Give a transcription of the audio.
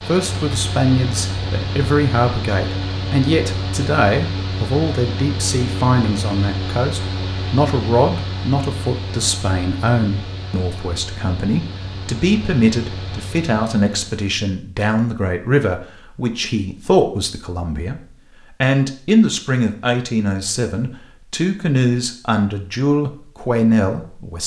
First were the Spaniards at every harbour gate, and yet today, of all their deep sea findings on that coast, not a rod, not a foot does Spain own. North West Company to be permitted to fit out an expedition down the great river, which he thought was the Columbia, and in the spring of 1807, 2 canoes under Jules Quesnel were